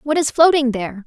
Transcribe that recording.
What is floating there?